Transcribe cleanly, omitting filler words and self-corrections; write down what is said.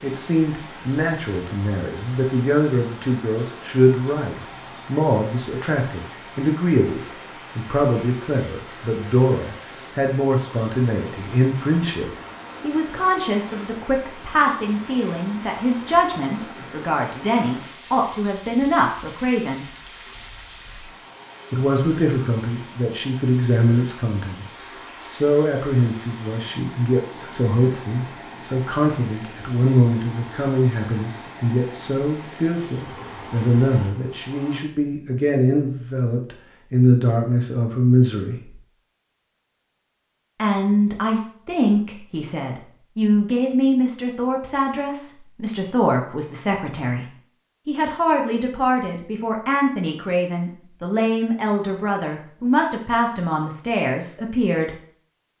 It seemed natural to Mary that the younger of the two girls should write. Maud was attractive and agreeable, and probably clever, but Dora had more spontaneity in friendship. He was conscious of the quick passing feeling that his judgment with regard to Denny ought to have been enough for Craven. It was with difficulty that she could examine its contents. So apprehensive was she, and yet so hopeful, so confident at one moment of her coming happiness, and yet so fearful at another that she should be again enveloped in the darkness of her misery. "And I think," he said, "you gave me Mr. Thorpe's address?" Mr. Thorpe was the secretary. He had hardly departed before Anthony Craven, the lame elder brother, who must have passed him on the stairs, appeared.